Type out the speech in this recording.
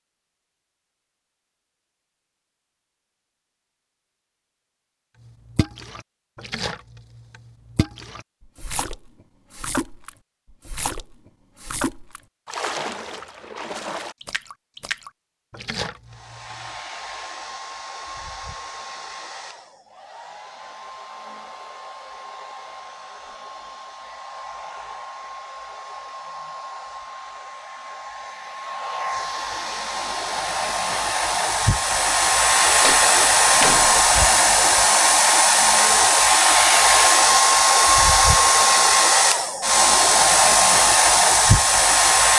(no speech)